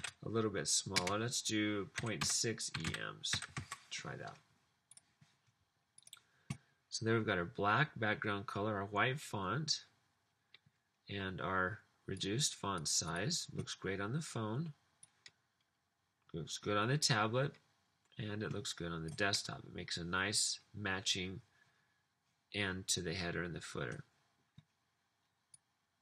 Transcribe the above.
a little bit smaller. Let's do 0.6 EMs. Try that. So there we've got our black background color, our white font, and our reduced font size. Looks great on the phone. Looks good on the tablet, and it looks good on the desktop. It makes a nice matching end to the header and the footer.